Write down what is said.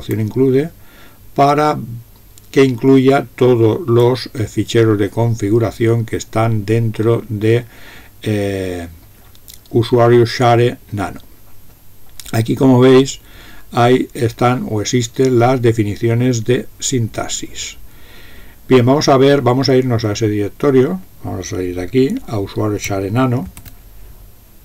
include para que incluya todos los ficheros de configuración que están dentro de usuario Share Nano. Aquí, como veis, ahí están o existen las definiciones de sintaxis. Bien, vamos a irnos a ese directorio. Vamos a salir de aquí a usuario Share Nano.